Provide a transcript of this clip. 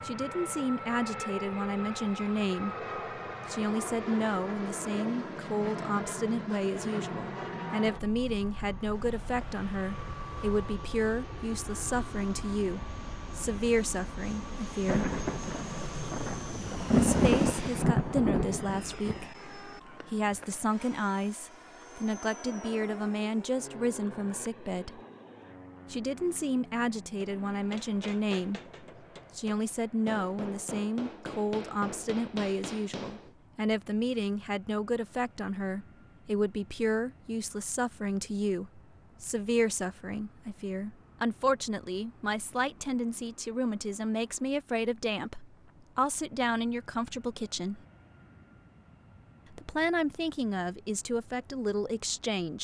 She didn't seem agitated when I mentioned your name. She only said no in the same cold, obstinate way as usual. And if the meeting had no good effect on her, it would be pure, useless suffering to you. Severe suffering, I fear. His face has got thinner this last week. He has the sunken eyes, the neglected beard of a man just risen from the sickbed. She didn't seem agitated when I mentioned your name. She only said no in the same cold, obstinate way as usual. And if the meeting had no good effect on her, it would be pure, useless suffering to you. Severe suffering, I fear. Unfortunately, my slight tendency to rheumatism makes me afraid of damp. I'll sit down in your comfortable kitchen. The plan I'm thinking of is to effect a little exchange.